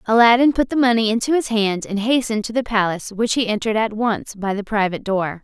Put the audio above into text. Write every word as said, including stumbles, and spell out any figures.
Aladdin put the money into his hand and hastened to the palace, which he entered at once by the private door.